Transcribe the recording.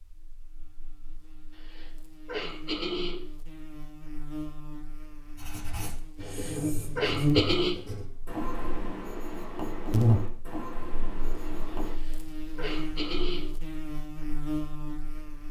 (no speech)